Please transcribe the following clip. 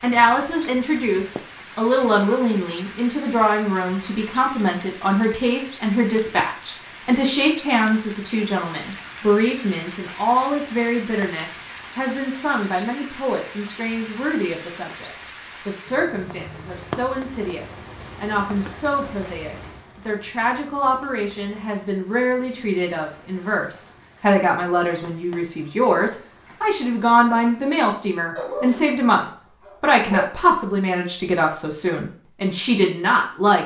and Alice was introduced, a little unwillingly, into the drawing-room to be complimented on her taste and her dispatch, and to shake hands with the two gentlemen. Bereavement, in all its varied bitterness, has been sung by many poets in strains worthy of the subject, but circumstances are so insidious, and often so prosaic, that their tragical operation has been rarely treated of in verse. Had I got my letters when you received yours, I should have gone by the mail steamer, and saved a month, but I cannot possibly manage to get off so soon. And she did not like